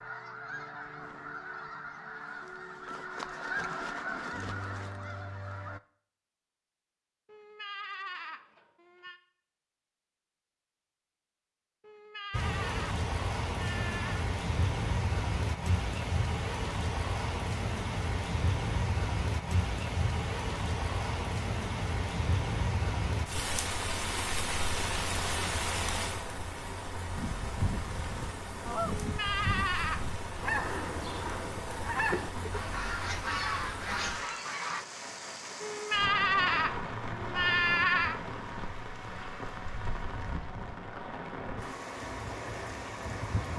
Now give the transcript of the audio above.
(no speech)